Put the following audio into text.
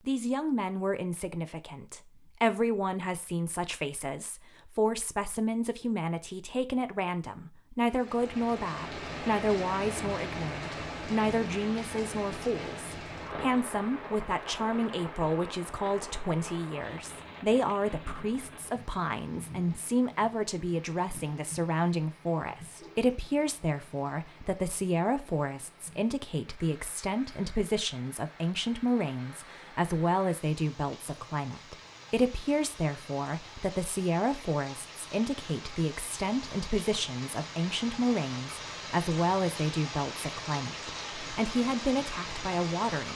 These young men were insignificant. Everyone has seen such faces, 4 specimens of humanity taken at random, neither good nor bad, neither wise nor ignorant, neither geniuses nor fools. Handsome, with that charming April which is called 20 years. They are the priests of pines, and seem ever to be addressing the surrounding forest. It appears, therefore, that the Sierra forests indicate the extent and positions of ancient moraines, as well as they do belts of climate. It appears, therefore, that the Sierra forests indicate the extent and positions of ancient moraines, as well as they do belts of climate. And he had been attacked by a watering,